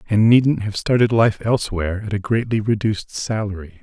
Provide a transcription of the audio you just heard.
and needn't have started life elsewhere at a greatly reduced salary.